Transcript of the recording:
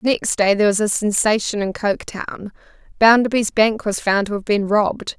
Next day, there was a sensation in Coketown. Bounderby's bank was found to have been robbed.